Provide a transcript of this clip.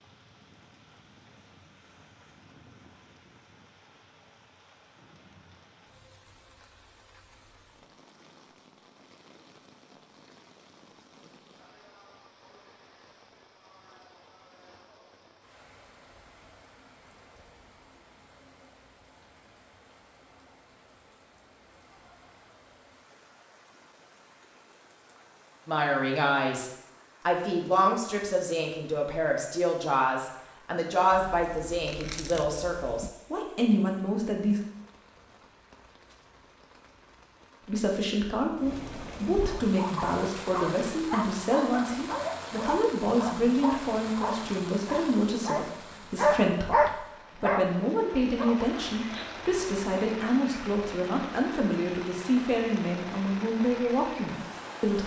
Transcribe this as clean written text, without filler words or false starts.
Miring eyes. I feed long strips of zinc into a pair of steel jaws, and the jaws bite the zinc into little circles. Why anyone knows that these be sufficient cargo, both to make ballast for the vessel and to sell once here? The colored boy's brilliant foreign costume was very noticeable, his friend thought. But when no one paid any attention, Chris decided Anno's clothes were not unfamiliar to the seafaring men among whom they were walking.